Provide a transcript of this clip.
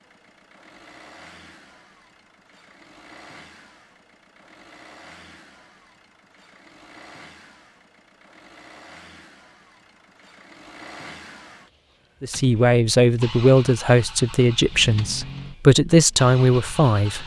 The sea waves over the bewildered hosts of the Egyptians, but at this time we were 5,